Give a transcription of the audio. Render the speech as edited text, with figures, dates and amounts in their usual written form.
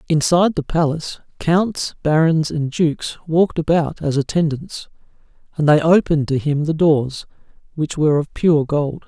Inside the palace, counts, barons, and dukes walked about as attendants, and they opened to him the doors, which were of pure gold.